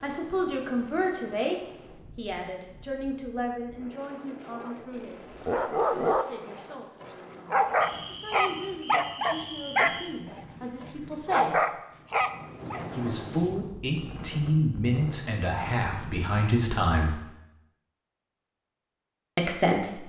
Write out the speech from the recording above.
I suppose you're converted, eh? He added, turning to Levin and drawing his arm through his. You must save your soul, said Levin. But are you really the executioner of the queen, as these people say? He was full 18 minutes and a half behind his time. Extent.